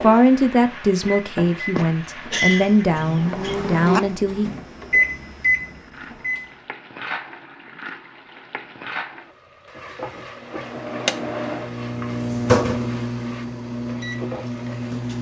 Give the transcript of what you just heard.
Far into that dismal cave he went, and then down, down until he